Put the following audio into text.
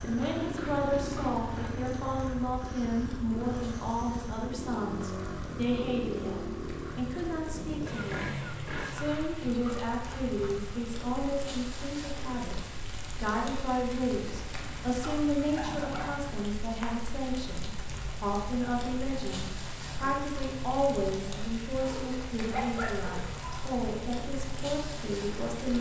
And when his brothers saw that their father loved him more than all his other sons, they hated him, and could not speak to him. Soon in his activities, his almost instinctive habits, guided by rules, assumed the nature of customs that had sanction, often of religion, practically always of enforcement through the patriarch, told that his course food was the